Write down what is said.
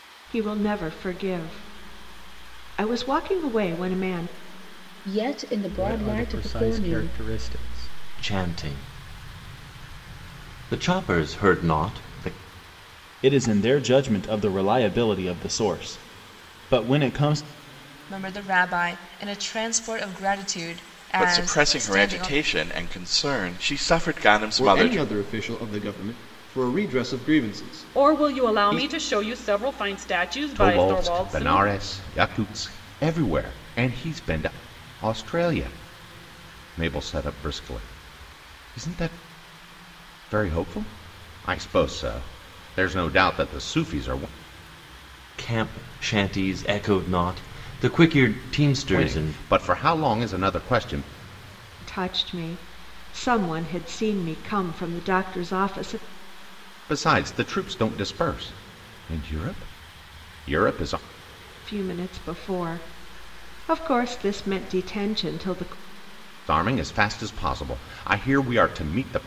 He will never forgive. I was walking away when a man, yet in the broad light of the forenoon, chanting. The choppers heard not. It is in their judgment of the reliability of the source. But when it comes, murmured the rabbi in a transport of gratitude. But suppressing her agitation and concern, she suffered Ghanem's mother, or any other official of the government, for a redress of grievances. Or will you allow me to show you several fine statues by Thorwaldsen? Benares, Yakutsk, everywhere. And he's been to Australia. Mabel sat up briskly. Isn't that very hopeful? I suppose so. There's no doubt that the Sufis are... Camp shanties echoed not. The quick-eared teamsters and... But for how long is another question. Touched me. Someone had seen me come from the doctor's office. Besides, the troops don't disperse. And Europe? Europe is a few minutes before. Of course, this meant detention till the... Arming as fast as possible. I hear we are to meet the...